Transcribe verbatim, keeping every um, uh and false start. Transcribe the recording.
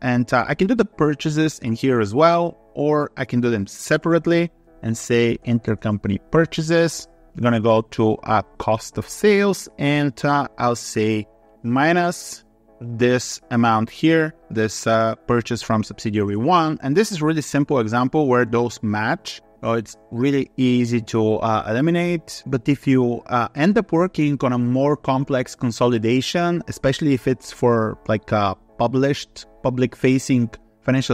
And uh, I can do the purchases in here as well, or I can do them separately and say intercompany purchases. I'm going to go to uh, cost of sales, and uh, I'll say minus this amount here, this uh, purchase from subsidiary one. And this is a really simple example where those match. So it's really easy to uh, eliminate. But if you uh, end up working on a more complex consolidation, especially if it's for like a published, public-facing financial